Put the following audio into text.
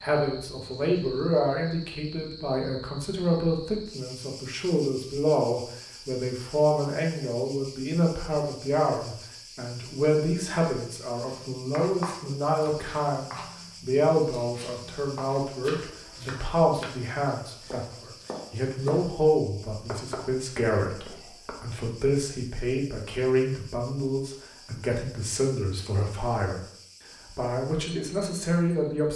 Habits of labor are indicated by a considerable thickness of the shoulders below, where they form an angle with the inner part of the arm, and where these habits are of the lowest menile kind, the elbows are turned outward, the palms of the hands backward. He had no home but Mrs. Quinn's garret, and for this he paid by carrying the bundles and getting the cinders for her fire, by which it is necessary that the